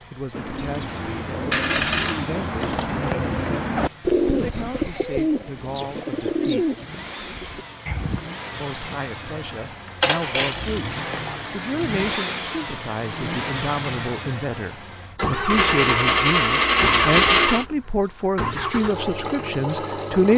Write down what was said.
It was a catastrophe that technology saved the Gauls of defeat. Most high of Prussia now bore fruit. The German nation sympathized with the indomitable inventor, appreciated his genius, and promptly poured forth a stream of subscriptions to enable